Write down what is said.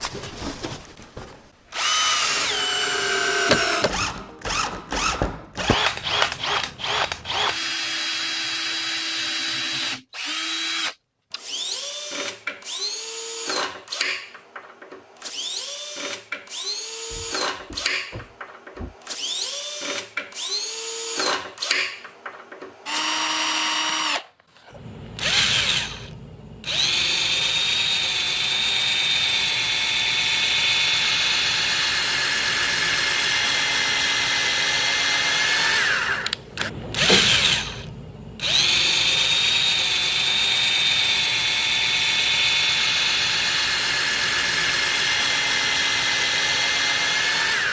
(no speech)